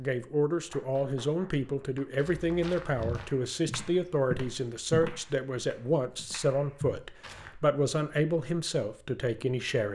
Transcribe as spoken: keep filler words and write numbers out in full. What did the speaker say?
gave orders to all his own people to do everything in their power to assist the authorities in the search that was at once set on foot, but was unable himself to take any share